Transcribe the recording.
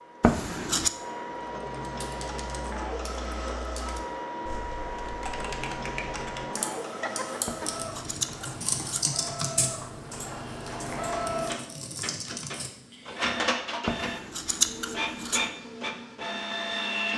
(no speech)